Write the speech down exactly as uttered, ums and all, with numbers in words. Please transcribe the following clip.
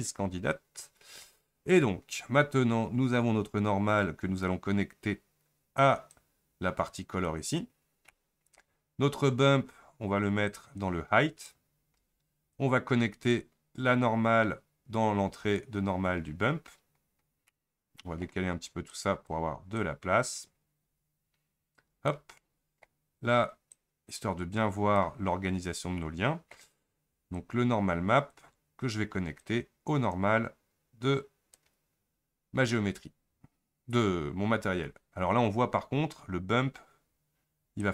candidate. Et donc, maintenant, nous avons notre normal que nous allons connecter à la partie color ici. Notre bump, on va le mettre dans le height. On va connecter la normale dans l'entrée de normale du bump. On va décaler un petit peu tout ça pour avoir de la place. Hop. Là, histoire de bien voir l'organisation de nos liens. Donc le normal map que je vais connecter au normal de ma géométrie, de mon matériel. Alors là, on voit par contre le bump, il va